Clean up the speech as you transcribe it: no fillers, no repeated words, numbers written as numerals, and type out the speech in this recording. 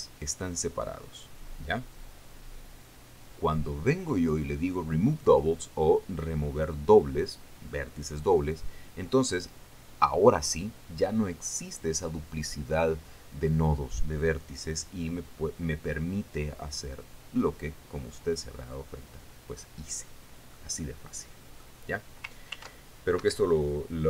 están separados, ¿ya? Cuando vengo yo y le digo remove doubles o remover dobles, vértices dobles, entonces ahora sí ya no existe esa duplicidad de nodos, de vértices, y me permite hacer lo que, como usted se habrá dado cuenta, pues hice. Así de fácil, ¿ya? Espero que esto lo